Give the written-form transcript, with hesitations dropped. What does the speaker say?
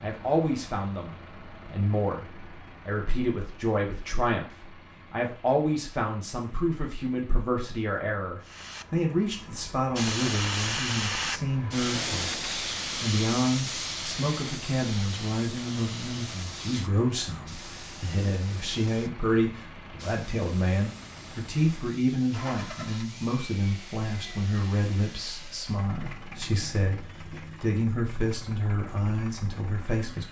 I have always found them, and more. I repeat it with joy, with triumph. I have always found some proof of human perversity or error. They had reached the spot on the river where he had seen her first, and beyond, the smoke of the cabin was rising above the mountain. "She's growed some. If she ain't pretty, that'd tell a man." Her teeth were even and white, and most of them flashed when her red lips smiled. She said, digging her fist into her eyes until her face was